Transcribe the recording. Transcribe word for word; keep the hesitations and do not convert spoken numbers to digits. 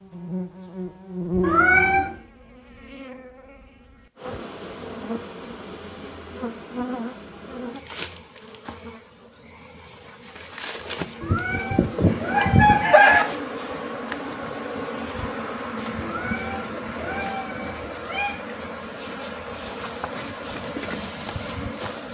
(no speech)